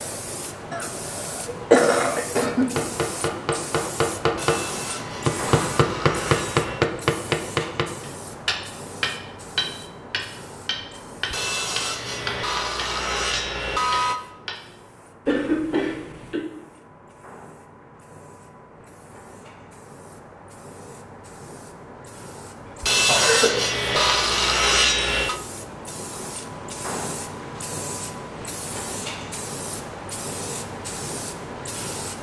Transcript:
(no speech)